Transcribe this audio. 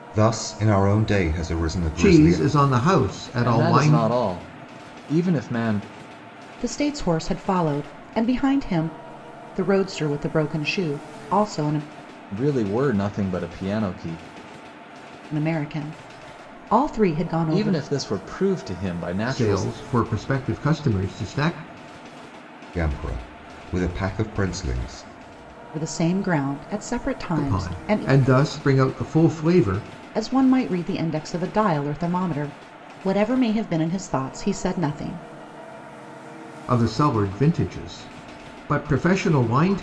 Thus, in our own day has arisen the grisly... Cheese is on the house at all wine... that is not all. Even if man... The state's horse had followed, and behind him, the roadster with the broken shoe, also an... really were nothing but a piano key. An American. All three had gone over... Even if this were proved to him by natural... Sales for prospective customers to stack... The Emperor, with a pack of princelings... for the same ground at separate times, and thus bring out the full flavor... as one might read the index of a dial or thermometer. Whatever may have been in his thoughts, he said nothing. Of the cellared vintages. But professional wine